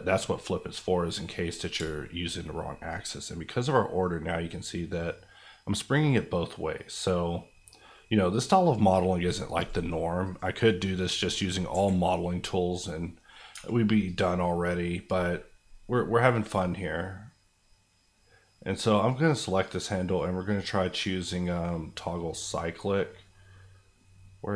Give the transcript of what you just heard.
that's what flip is for, is in case that you're using the wrong axis. And because of our order now, you can see that I'm springing it both ways. So, you know, this style of modeling isn't like the norm. I could do this just using all modeling tools and we'd be done already, but we're having fun here. And so I'm going to select this handle and we're going to try choosing toggle cyclic.